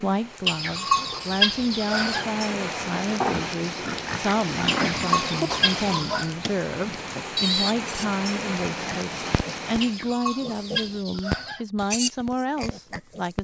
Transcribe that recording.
White gloves, glancing down the file of silent pages, some unconfronting and some reserved, in white ties and waistcoats, and he glided out of the room, his mind somewhere else, like a